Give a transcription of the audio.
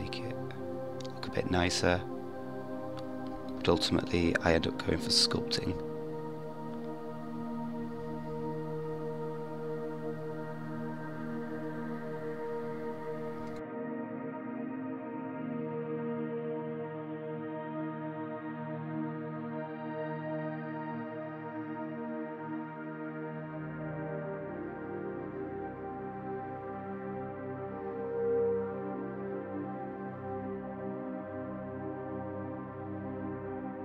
make it look a bit nicer, but ultimately I end up going for sculpting.